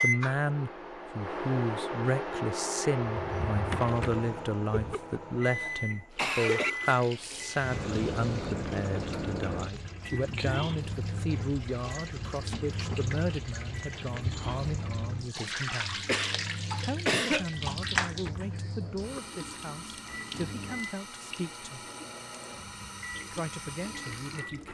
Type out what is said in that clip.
The man for whose reckless sin my father lived a life that left him full, how sadly unprepared to die. She went down into the cathedral yard across which the murdered man had gone arm in arm with his companion. Tell Mr. Dunbar that I will wait at the door of this house till he comes out to speak to me. Try to forget him even if you can.